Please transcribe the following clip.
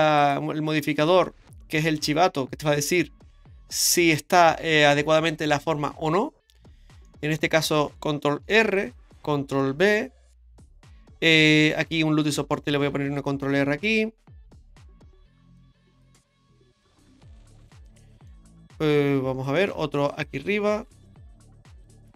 el modificador, que es el chivato, que te va a decir si está adecuadamente la forma o no. En este caso, control R, control B. Aquí un LUT de soporte, le voy a poner una control R aquí. Vamos a ver, otro aquí arriba.